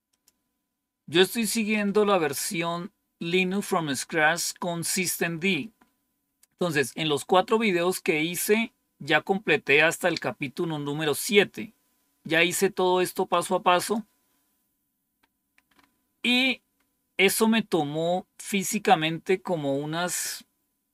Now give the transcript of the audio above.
Yo estoy siguiendo la versión Linux from Scratch con systemd. Entonces, en los 4 videos que hice, ya completé hasta el capítulo número 7. Ya hice todo esto paso a paso. Y eso me tomó físicamente como unas